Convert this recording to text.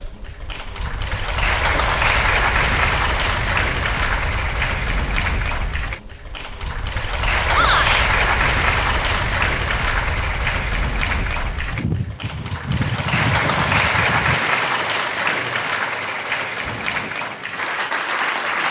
(no speech)